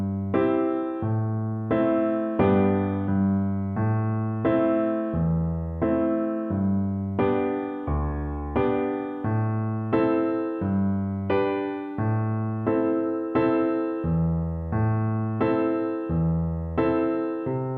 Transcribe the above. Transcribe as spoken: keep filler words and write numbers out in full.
(no speech)